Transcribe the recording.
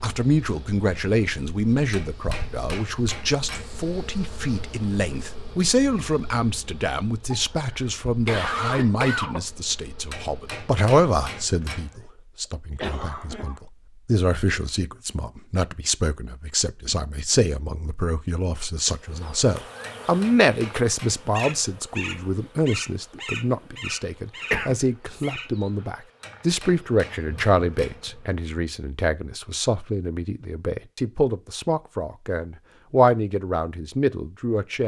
After mutual congratulations, we measured the crocodile, which was just 40 feet in length. We sailed from Amsterdam with dispatches from their high mightiness, the States of Holland. "But however," said the beagle, stopping to unpack his bundle, "these are official secrets, Mom, not to be spoken of, except, as I may say, among the parochial officers such as ourselves." "A Merry Christmas, Bob," said Scrooge, with an earnestness that could not be mistaken, as he clapped him on the back. This brief direction in Charlie Bates and his recent antagonist was softly and immediately obeyed. He pulled up the smock frock and, winding it around his middle, drew a chair